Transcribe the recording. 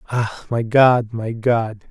Ah, my God, my God.